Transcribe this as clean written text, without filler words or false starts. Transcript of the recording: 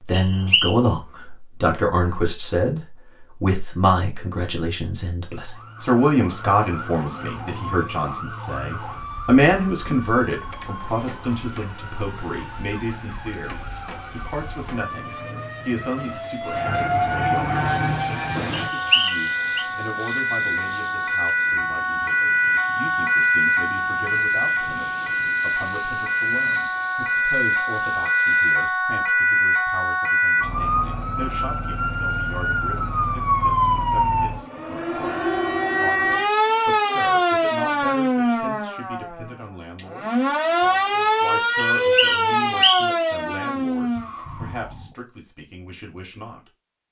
Then go along, Dr. Arnquist said, with my congratulations and blessing. Sir William Scott informs me that he heard Johnson say, "A man who is converted from Protestantism to Popery may be sincere. He parts with nothing. He is only superadded to the world. And ordered by the lady of this house to invite you hither. You think your sins may be forgiven without penance, upon repentance alone." His supposed orthodoxy here cramped the vigorous powers of his understanding. No shopkeeper sells a yard of ribbon for 6 pence when 7 pence is the current price. But sir, is it not better that tenants should be dependent on landlords? Why, sir, is there many more tenants than landlords? Perhaps, strictly speaking, we should wish not.